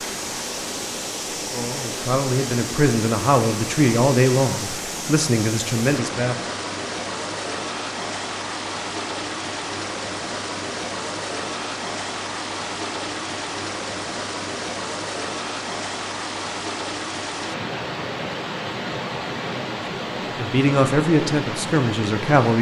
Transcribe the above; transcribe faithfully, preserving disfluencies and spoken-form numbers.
Oh, he probably had been imprisoned in the hollow of the tree all day long, listening to this tremendous babble. Beating off every attempt at skirmishes or cavalry